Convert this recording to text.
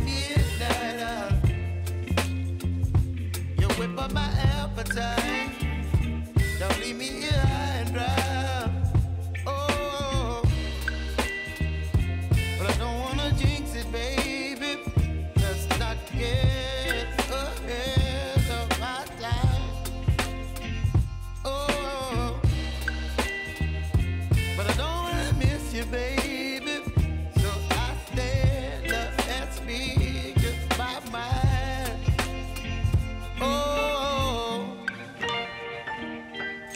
midnight. You whip up my appetite. Don't leave me here high and dry. Oh, but I don't wanna jinx it, baby. Let's not get ahead of my time. Oh, but I don't wanna miss you, baby. So I stand up and speak just my mind. Oh.